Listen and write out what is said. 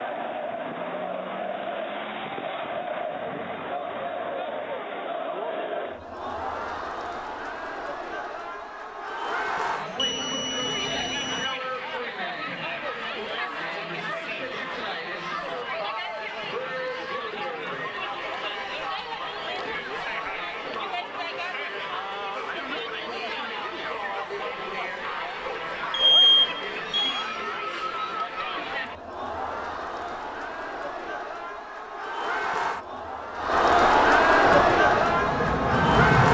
(no speech)